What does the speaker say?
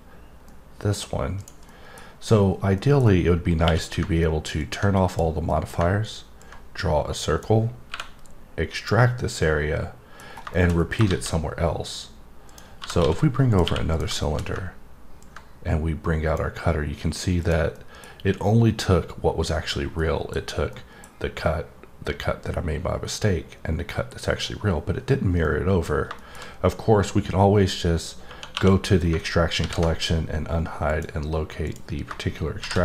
this one. So ideally it would be nice to be able to turn off all the modifiers, draw a circle, extract this area, and repeat it somewhere else. So if we bring over another cylinder and we bring out our cutter, you can see that it only took what was actually real. It took the cut that I made by mistake and the cut that's actually real, but it didn't mirror it over. Of course, we can always just go to the extraction collection and unhide and locate the particular extraction